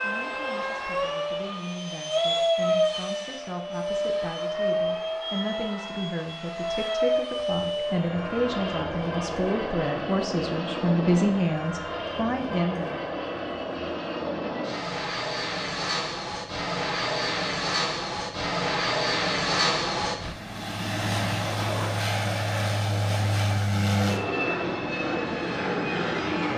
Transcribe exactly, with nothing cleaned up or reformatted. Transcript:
Opposite by the table, and nothing was to be heard but the tick-tick of the clock and an occasional dropping of a spool of thread or scissors from the busy hands plying in and out.